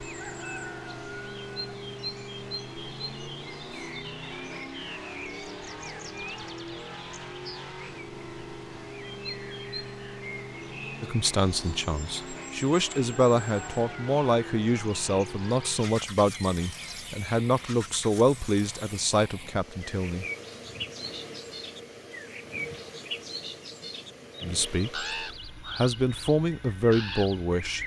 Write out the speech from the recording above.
Circumstance and chance. She wished Isabella had talked more like her usual self and not so much about money, and had not looked so well pleased at the sight of Captain Tilney. The speak has been forming a very bold wish